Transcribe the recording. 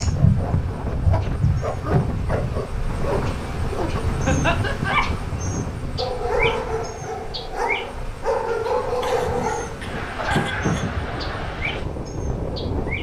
(no speech)